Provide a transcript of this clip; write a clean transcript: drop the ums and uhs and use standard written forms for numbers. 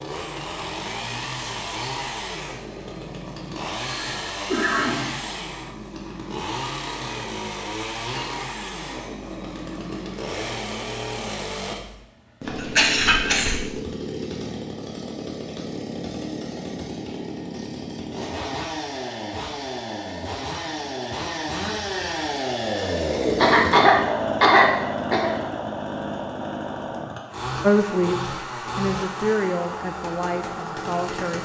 Rose weeps and is ethereal as the light of a solitary